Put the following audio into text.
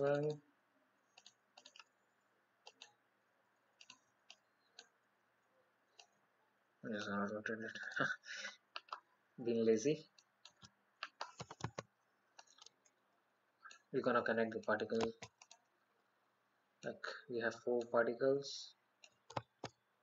banget. Yes, I rotated it. Being lazy. We're gonna connect the particle. Like we have 4 particles.